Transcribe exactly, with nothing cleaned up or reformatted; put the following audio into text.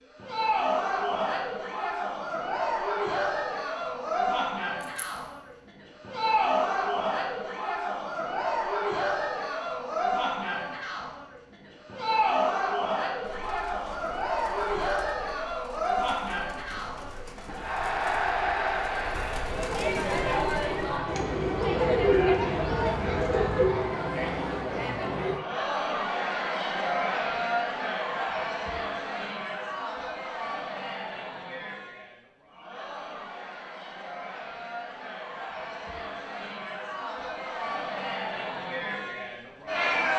(no speech)